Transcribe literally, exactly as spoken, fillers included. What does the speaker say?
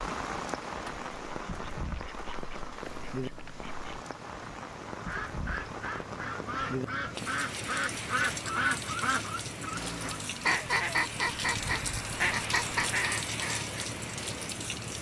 (no speech)